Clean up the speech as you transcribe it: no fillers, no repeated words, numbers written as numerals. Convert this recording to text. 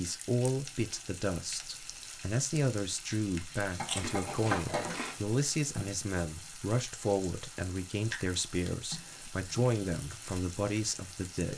These all bit the dust, and as the others drew back into a corner, Ulysses and his men rushed forward and regained their spears by drawing them from the bodies of the dead.